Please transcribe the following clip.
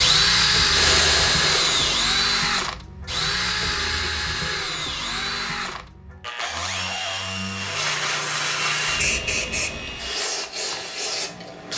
(no speech)